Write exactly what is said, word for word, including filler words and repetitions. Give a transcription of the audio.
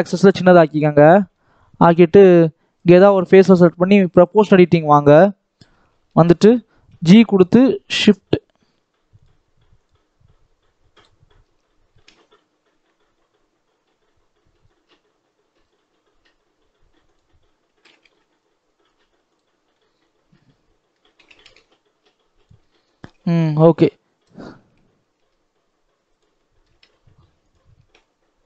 ஆக்சஸில் சின்னதாக ஆக்கிக்கங்க. ஆக்கிட்டு இங்கே ஏதாவது ஒரு ஃபேஸை செலக்ட் பண்ணி ப்ரப்போஸ் எடிட்டிங் வாங்க. வந்துட்டு ஜி கொடுத்து ஷிஃப்ட் ம் ஓகே